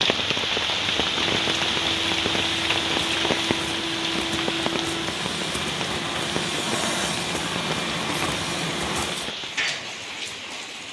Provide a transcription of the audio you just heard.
(no speech)